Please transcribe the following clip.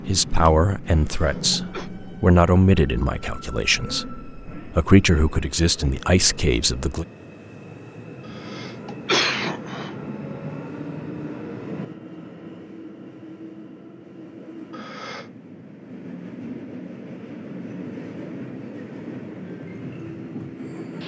His power and threats were not omitted in my calculations. A creature who could exist in the ice caves of the